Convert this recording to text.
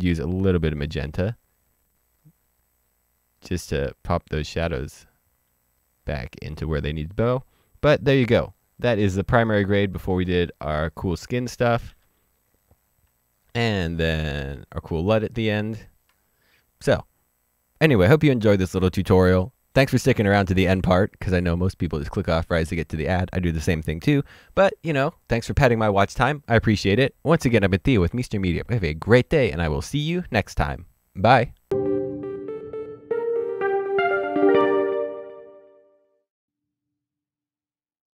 use a little bit of magenta just to pop those shadows back into where they need to go. But there you go. That is the primary grade before we did our cool skin stuff. And then our cool LUT at the end. So, anyway, I hope you enjoyed this little tutorial. Thanks for sticking around to the end part, because I know most people just click off right as they get to the ad. I do the same thing too. But, you know, thanks for padding my watch time. I appreciate it. Once again, I've been Theo with Meester Media. Have a great day, and I will see you next time. Bye.